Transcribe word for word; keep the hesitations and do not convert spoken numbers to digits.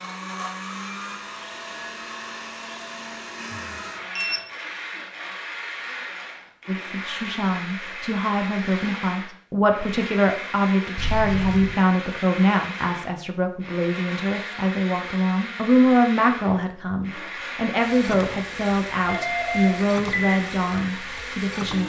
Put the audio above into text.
Shushan, to hide her broken heart. "What particular object of charity have you found at the Cove now?" asked Esterbrook with lazy interest, as they walked along. A rumour of mackerel had come, and every boat had sailed out in the rose-red dawn to the fishing